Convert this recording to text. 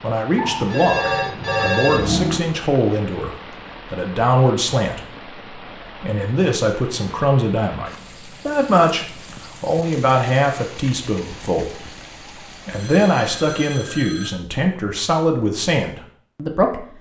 When I reached the block, I bored a 6-inch hole into her at a downward slant, and in this I put some crumbs of dynamite. Not much, only about half a teaspoonful. And then I stuck in the fuse and tamped her solid with sand. The brook